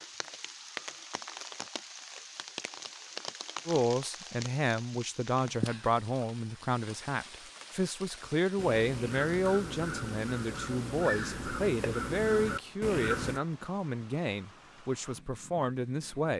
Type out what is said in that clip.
rolls and ham which the Dodger had brought home in the crown of his hat. Breakfast was cleared away, and the merry old gentleman and their 2 boys played at a very curious and uncommon game, which was performed in this way.